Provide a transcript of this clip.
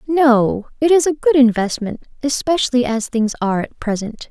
No, it is a good investment, especially as things are at present.